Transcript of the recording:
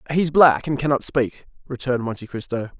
"He's black and cannot speak," returned Monte Cristo.